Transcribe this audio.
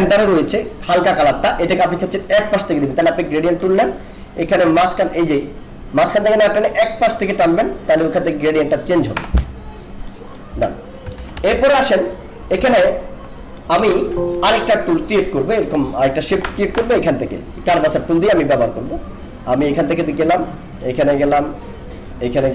সেন্টারে রয়েছে হালকা কালারটা, এটাকে আপনি চাচ্ছেন এক পাশ থেকে দিবেন, তাহলে আপনি গ্রেডিয়েন্ট তুললেন, এখানে মাঝখান এই যে মাঝখান থেকে না টানে এক পাশ থেকে টানবেন, তাহলে ওখান থেকে গ্রেডিয়েন্টটা চেঞ্জ হবে। ডান। এরপরে আসেন এখানে আমি আরেকটা টুল ক্রিয়েট করব, এরকম আরেকটা শেপ ক্রিয়েট করব এখান থেকে, কার্ভাসার টুল দিয়ে আমি ব্যবহার করব। আমি এখান থেকে গেলাম, এখানে গেলাম, এখানে